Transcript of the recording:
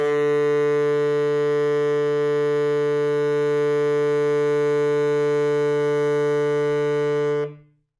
(no speech)